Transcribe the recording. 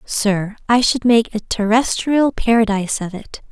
Sir, I should make a terrestrial paradise of it.